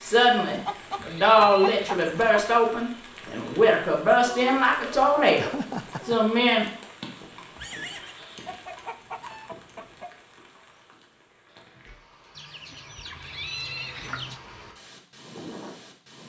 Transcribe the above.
Suddenly, the door literally burst open, and Whitaker burst in like a tornado. Some men...